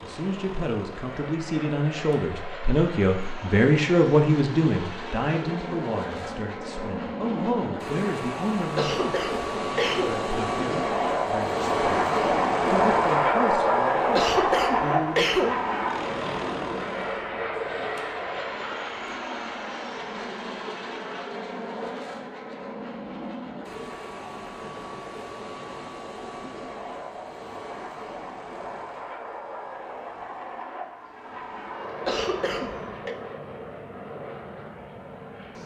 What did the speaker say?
As soon as Geppetto was comfortably seated on his shoulders, Pinocchio, very sure of what he was doing, dived into the water and started swimming. Oh no, where is the owner of the house?